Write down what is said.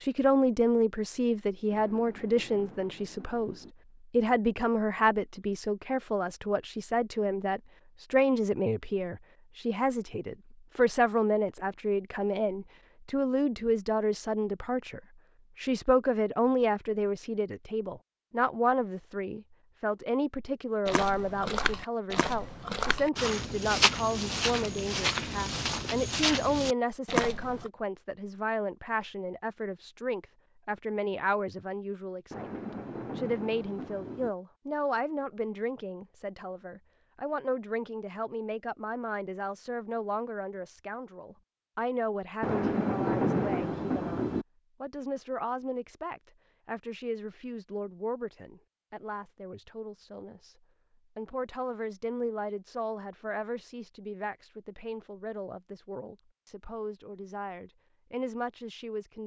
She could only dimly perceive that he had more traditions than she supposed. It had become her habit to be so careful as to what she said to him that, strange as it may appear, she hesitated, for several minutes after he had come in, to allude to his daughter's sudden departure. She spoke of it only after they were seated at table. Not one of the three felt any particular alarm about Mr. Tulliver's health. The symptoms did not recall his former dangerous attacks, and it seemed only a necessary consequence that his violent passion and effort of strength, after many hours of unusual excitement, should have made him feel ill. "No, I've not been drinking," said Tulliver. "I want no drinking to help me make up my mind as I'll serve no longer under a scoundrel. I know what happened to you while I was away," he went on. "What does Mr. Osmond expect, after she has refused Lord Warburton?" At last there was total stillness, and poor Tulliver's dimly lighted soul had forever ceased to be vexed with the painful riddle of this world, supposed or desired, inasmuch as she was